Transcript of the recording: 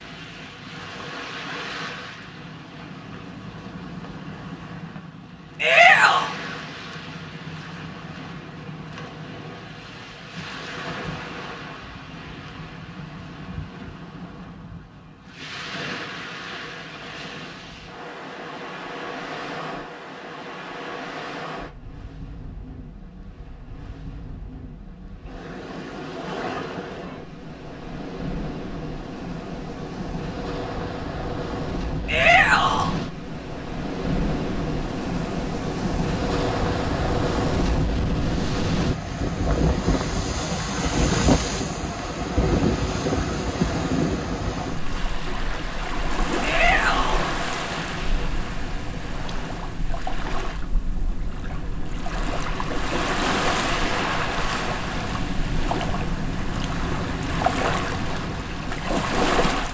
(no speech)